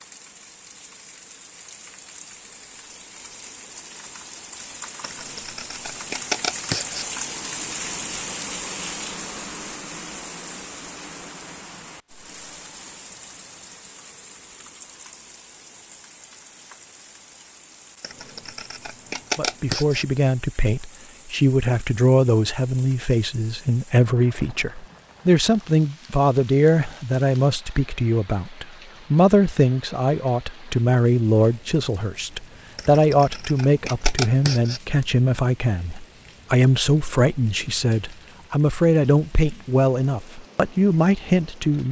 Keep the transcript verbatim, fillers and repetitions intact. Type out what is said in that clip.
But before she began to paint, she would have to draw those heavenly faces in every feature. "There's something, Father dear, that I must speak to you about. Mother thinks I ought to marry Lord Chislehurst, that I ought to make up to him and catch him if I can. I am so frightened," she said. "I'm afraid I don't paint well enough. But you might hint to